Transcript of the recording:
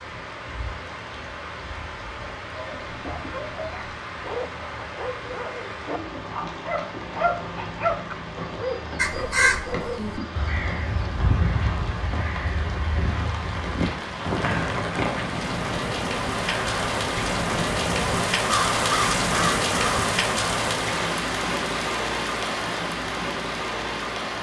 (no speech)